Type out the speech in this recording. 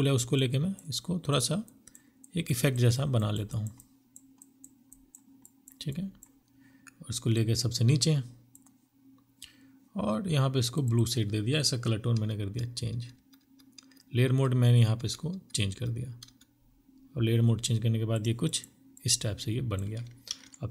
उसको लेके मैं इसको थोड़ा सा एक इफ़ेक्ट जैसा बना लेता हूँ, ठीक है। और इसको लेके सबसे नीचे और यहाँ पे इसको ब्लू शेड दे दिया, ऐसा कलर टोन मैंने कर दिया चेंज। लेयर मोड मैंने यहाँ पे इसको चेंज कर दिया और लेयर मोड चेंज करने के बाद ये कुछ इस टाइप से ये बन गया।